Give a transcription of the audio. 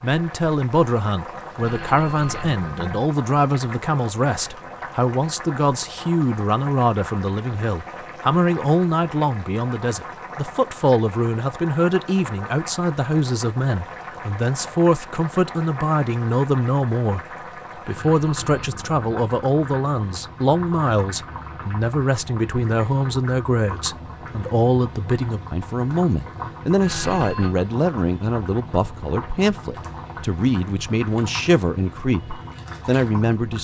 Men tell in Bodrahan, where the caravans end and all the drivers of the camels rest, how once the gods hewed Ranarada from the living hill, hammering all night long beyond the desert. The footfall of ruin hath been heard at evening outside the houses of men, and thenceforth comfort and abiding know them no more. Before them stretcheth travel over all the lands, long miles, never resting between their homes and their graves, and all at the bidding of mine for a moment, and then I saw it in red lettering on a little buff-colored pamphlet, to read which made one shiver and creep. Then I remembered to